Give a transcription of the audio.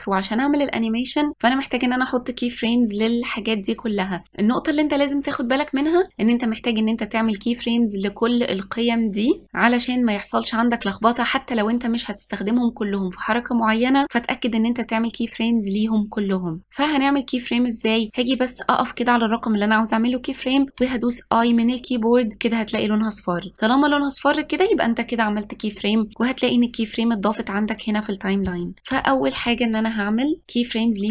وعشان اعمل الانيميشن فانا محتاج ان انا احط كي فريمز للحاجات دي كلها. النقطه اللي انت لازم تاخد بالك منها ان انت محتاج ان انت تعمل كي فريمز لكل القيم دي علشان ما يحصلش عندك لخبطه، حتى لو انت مش هتستخدمهم كلهم في حركه معينه فتاكد ان انت تعمل كي فريمز ليهم كلهم. فهنعمل كي فريم ازاي؟ هاجي بس اقف كده على الرقم اللي انا عاوز اعمله كي فريم وهدوس اي من الكيبورد كده، هتلاقي لونها اصفر. طالما لونها اصفر كده يبقى انت كده عملت كي فريم، وهتلاقي ان الكي فريم اتضافت عندك هنا في التايم لاين. فاول حاجه ان انا هعمل كي فريمز